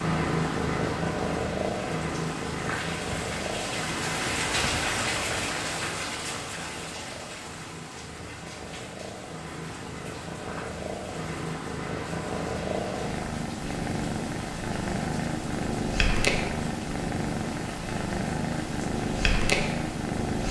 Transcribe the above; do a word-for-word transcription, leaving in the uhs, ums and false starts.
(no speech)